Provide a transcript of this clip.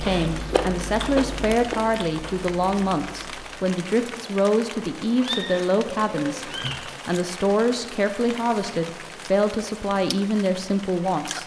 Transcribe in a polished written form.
came, and the settlers fared hardly through the long months, when the drifts rose to the eaves of their low cabins, and the stores, carefully harvested, failed to supply even their simple wants.